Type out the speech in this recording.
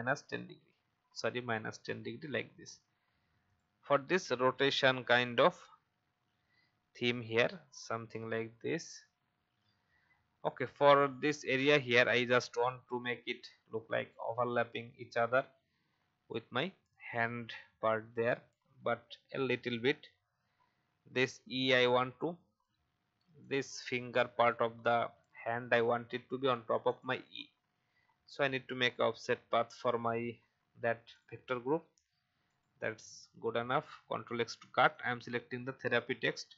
minus 10 degree, sorry, minus 10 degree like this. For this rotation kind of theme here, something like this. Okay, for this area here I just want to make it look like overlapping each other with my hand part there, but a little bit. This E I want to, this finger part of the hand I want it to be on top of my E. So I need to make offset path for my that vector group. That's good enough. Ctrl X to cut. I am selecting the therapy text.